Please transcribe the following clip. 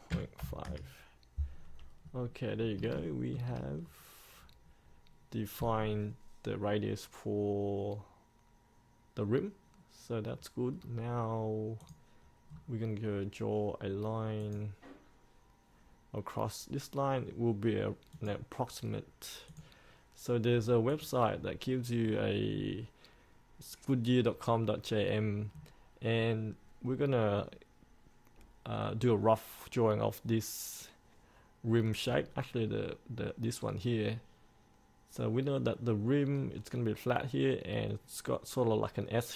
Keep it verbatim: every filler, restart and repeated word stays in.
point five. Okay, there you go. We have defined the radius for the rim, so that's good. Now we're going to go draw a line across this line. It will be a, an approximate. So there's a website that gives you a goodyear dot com dot j m, and we're gonna uh, do a rough drawing of this rim shape. Actually, the the this one here. So we know that the rim, it's gonna be flat here, and it's got sort of like an S